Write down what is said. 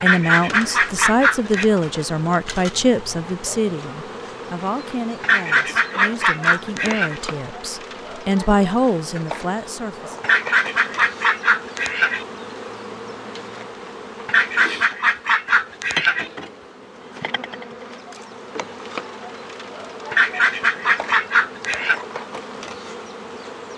In the mountains, the sites of the villages are marked by chips of obsidian, a volcanic gas used in making arrow tips, and by holes in the flat surfaces.